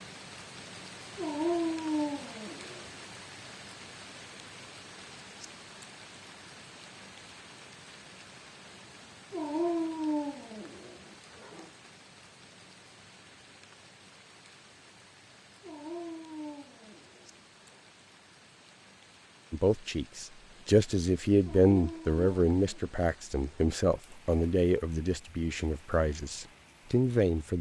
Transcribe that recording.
Both cheeks, just as if he had been the Reverend Mr. Paxton himself on the day of the distribution of prizes. In vain for